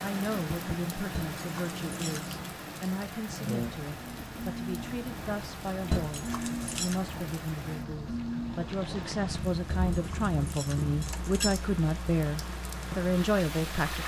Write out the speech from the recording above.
I know what the impertinence of virtue is, and I can submit to it, but to be treated thus by a boy, you must forgive me, Virgil, but your success was a kind of triumph over me, which I could not bear. They're enjoyable practical